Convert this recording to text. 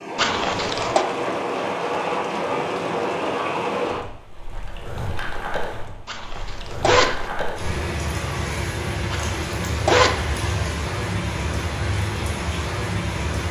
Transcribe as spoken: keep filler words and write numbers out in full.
(no speech)